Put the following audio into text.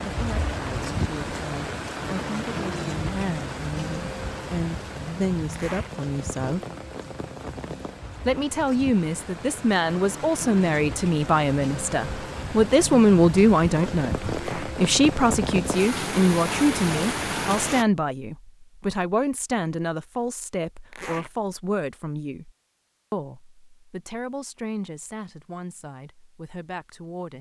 And then you stood up for me, so? Let me tell you, miss, that this man was also married to me by a minister. What this woman will do, I don't know. If she prosecutes you, and you are true to me, I'll stand by you. But I won't stand another false step or a false word from you. 4. The terrible stranger sat at one side, with her back toward it.